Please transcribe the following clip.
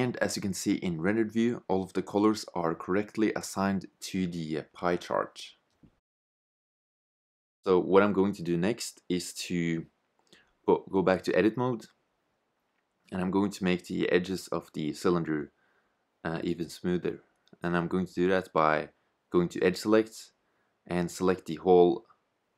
And as you can see in rendered view, all of the colors are correctly assigned to the pie chart. So what I'm going to do next is to go back to edit mode, and I'm going to make the edges of the cylinder even smoother. And I'm going to do that by going to edge select and select the whole